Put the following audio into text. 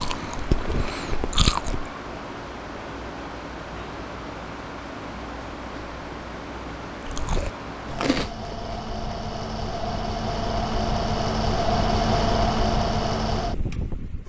(no speech)